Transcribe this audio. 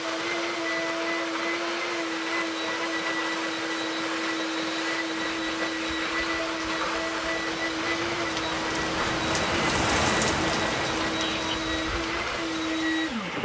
(no speech)